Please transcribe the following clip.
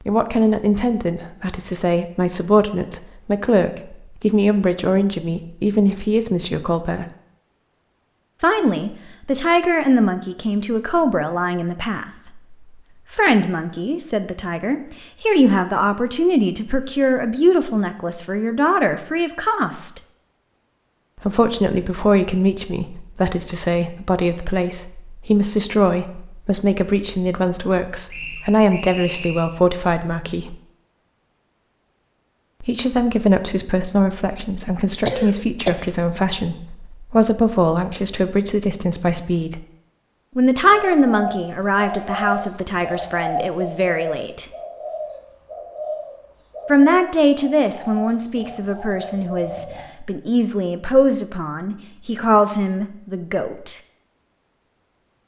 In what can an intendant, that is to say, my subordinate, my clerk, give me umbrage or injure me, even if he is Monsieur Colbert? Finally, the tiger and the monkey came to a cobra lying in the path. "Friend monkey," said the tiger, "here you have the opportunity to procure a beautiful necklace for your daughter, free of cost." "Unfortunately, before he can reach me, that is to say, the body of the place, he must make a breach in the advanced works, and I am devilishly well fortified, Marquis." Each of them given up to his personal reflections and constructing his future after his own fashion, was above all anxious to abridge the distance by speed. When the tiger and the monkey arrived at the house of the tiger's friend, it was very late. From that day to this, when one speaks of a person who has been easily imposed upon, he calls him the goat.